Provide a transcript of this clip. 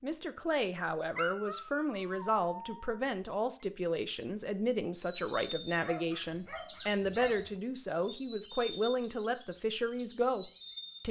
Mr. Clay, however, was firmly resolved to prevent all stipulations admitting such a right of navigation, and the better to do so, he was quite willing to let the fisheries go.